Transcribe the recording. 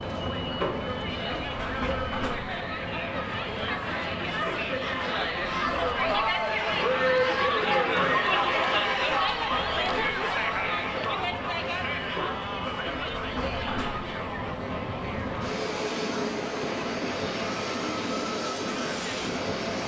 (no speech)